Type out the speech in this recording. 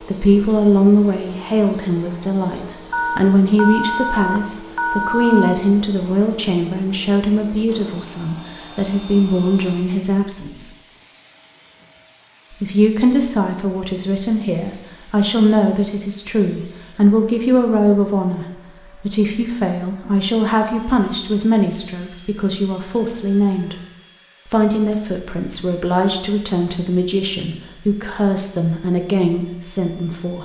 The people along the way hailed him with delight, and when he reached the palace, the queen led him to the royal chamber and showed him a beautiful son that had been born during his absence. "If you can decipher what is written here, I shall know that it is true, and will give you a robe of honor. But if you fail, I shall have you punished with many strokes because you are falsely named." Finding their footprints, were obliged to return to the magician, who cursed them and again sent them forth.